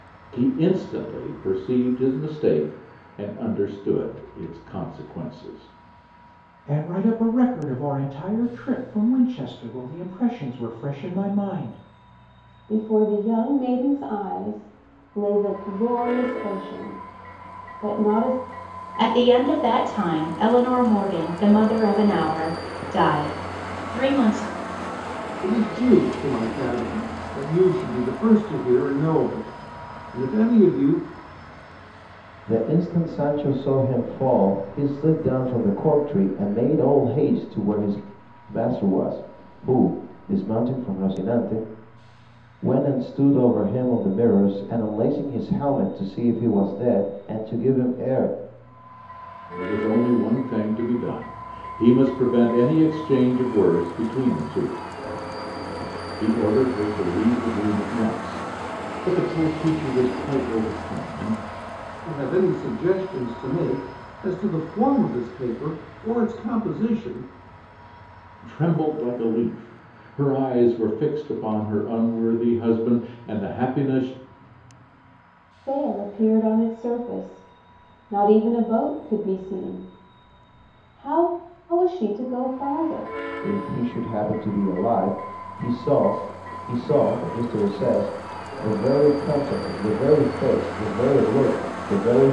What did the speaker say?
He instantly perceived his mistake and understood its consequences. And write up a record of our entire trip from Winchester while the impressions were fresh in my mind. Before the young maiden's eyes lay the glorious ocean, but not as... At the end of that time, Eleanor Morgan, the mother of an hour, died. 3 months ago. It is due to my family that you should be the first to hear and know of it. And if any of you... The instant Sancho saw him fall, he slid down from the cork tree and made all haste to where his master was, who, dismounting from Rocinante, went and stood over him on the mirrors, and unlacing his helmet to see if he was dead, and to give him air. There is only one thing to be done. He must prevent any exchange of words between the two. He ordered her to leave the room at once, but the poor creature was quite overcome. If you have any suggestions to make as to the form of this paper or its composition, trembled like a leaf. Her eyes were fixed upon her unworthy husband, and the happiness fair appeared on its surface. Not even a boat could be seen. How was she to go farther? If he should happen to be alive, he saw, as history says, the very contact, the very face, the very look, the very